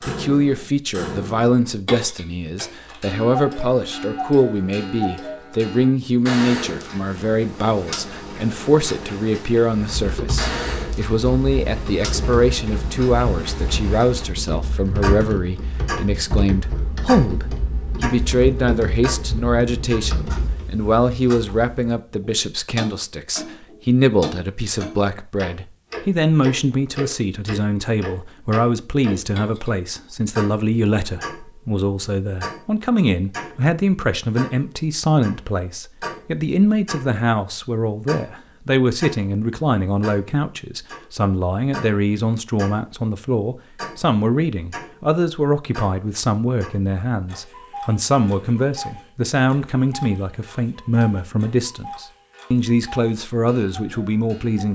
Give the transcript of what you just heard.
The peculiar feature of the violence of destiny is, that however polished or cool we may be, they wring human nature from our very bowels, and force it to reappear on the surface. It was only at the expiration of 2 hours that she roused herself from her reverie, and exclaimed, "Hold!" He betrayed neither haste nor agitation, and while he was wrapping up the bishop's candlesticks, he nibbled at a piece of black bread. He then motioned me to a seat at his own table, where I was pleased to have a place, since the lovely Yoletta was also there. On coming in, I had the impression of an empty, silent place, yet the inmates of the house were all there. They were sitting and reclining on low couches, some lying at their ease on straw mats on the floor, some were reading, others were occupied with some work in their hands, and some were conversing, the sound coming to me like a faint murmur from a distance. Change these clothes for others which will be more pleasing